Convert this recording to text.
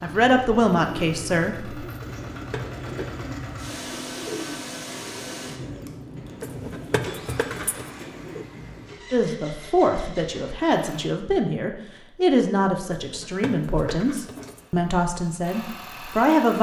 I've read up the Wilmot case, sir. This is the 4th that you have had since you have been here. It is not of such extreme importance, Mount Austin said, for I have a